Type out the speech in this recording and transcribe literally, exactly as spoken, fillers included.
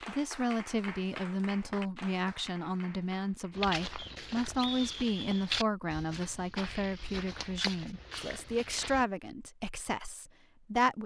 This relativity of the mental reaction on the demands of life must always be in the foreground of the psychotherapeutic regime. Yes, the extravagant, excess, that